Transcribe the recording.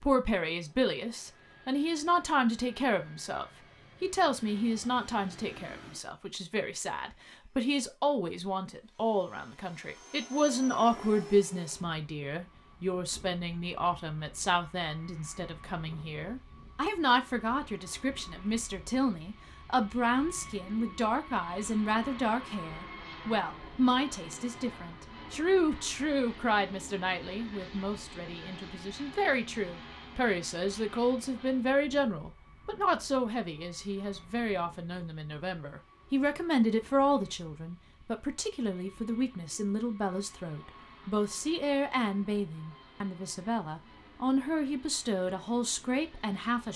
Poor Perry is bilious, and he has not time to take care of himself. He tells me he has not time to take care of himself, which is very sad, but he is always wanted, all around the country. It was an awkward business, my dear, your spending the autumn at Southend instead of coming here. I have not forgot your description of Mr. Tilney, a brown skin with dark eyes and rather dark hair. Well, my taste is different. True, true, cried Mr. Knightley, with most ready interposition. Very true. Perry says the colds have been very general, but not so heavy as he has very often known them in November. He recommended it for all the children, but particularly for the weakness in little Bella's throat, both sea air and bathing, and of Isabella. On her he bestowed a whole scrape and half a